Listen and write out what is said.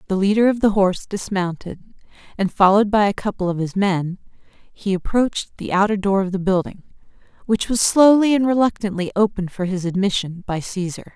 The leader of the horse dismounted, and followed by a couple of his men, he approached the outer door of the building, which was slowly and reluctantly opened for his admission by Caesar.